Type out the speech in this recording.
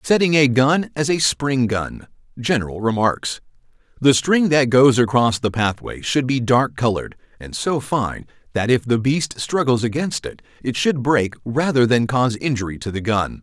Setting a gun as a spring gun. General remarks. The string that goes across the pathway should be dark colored and so fine that if the beast struggles against it, it should break rather than cause injury to the gun.